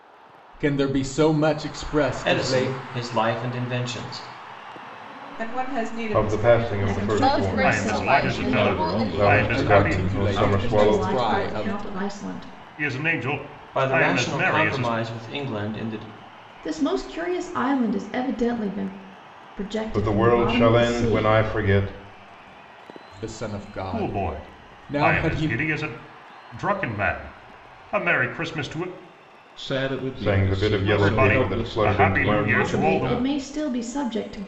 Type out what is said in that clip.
Can there be so much expressed? Edison, his life and inventions. And one has need of the passing of the first born. He is an angel. By the national compromise with England in the... This most curious island has evidently been projected. But the world shall end when I forget. The Son of God. Oh boy. Now I am as giddy as a drunken man. A Merry Christmas to it. Sad it would be. Sang the bit of yellow paper that floated in the It may still be subject to